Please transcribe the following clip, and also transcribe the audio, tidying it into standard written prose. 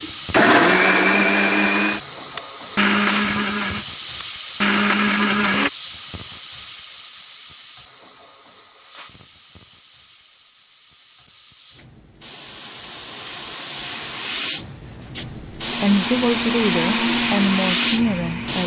And if you go to read it and more smear